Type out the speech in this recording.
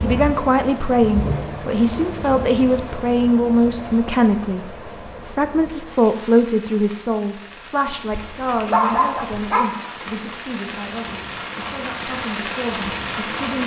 He began quietly praying, but he soon felt that he was praying almost mechanically. Fragments of thought floated through his soul, flashed like stars, and he melted on an inch, to be succeeded by others. He saw that pattern before him,